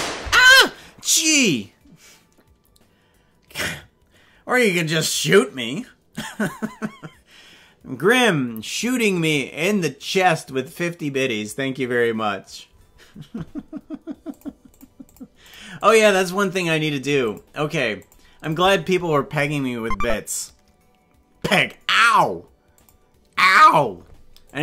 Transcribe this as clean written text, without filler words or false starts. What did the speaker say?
Ah! Gee! Or you can just shoot me. Grim, shooting me in the chest with 50 biddies. Thank you very much. Oh yeah, that's one thing I need to do. Okay, I'm glad people are pegging me with bits. Peg. Ow! Ow!